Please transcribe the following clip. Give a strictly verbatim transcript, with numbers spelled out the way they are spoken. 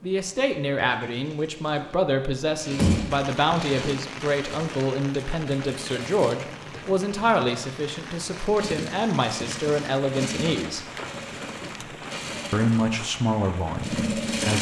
The estate near Aberdeen, which my brother possesses by the bounty of his great-uncle independent of Sir George, was entirely sufficient to support him and my sister in elegance and ease. Very much smaller volume. As